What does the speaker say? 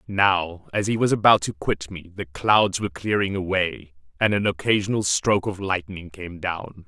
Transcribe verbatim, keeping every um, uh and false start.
Now, as he was about to quit me, the clouds were clearing away, and an occasional stroke of lightning came down.